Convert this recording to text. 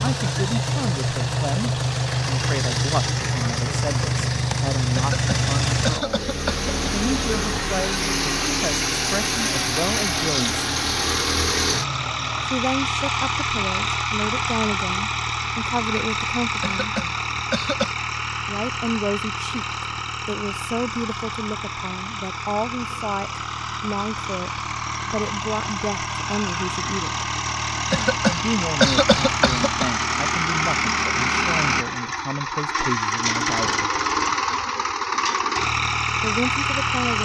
I think you'll be charmed with her, Clem. I'm afraid I blushed when I had said this. Had I not been charmed with her? Can you hear her play? She has expression as well as brilliance. She then shook up the pillows, laid it down again, and covered it with the counterpane. White and rosy-cheeked, it was so beautiful to look upon that all who saw it longed for it, but it brought death to any who should eat it. Being only a capturing plant, I can do nothing but enshrine her in the commonplace pages of my diary. They went into the corner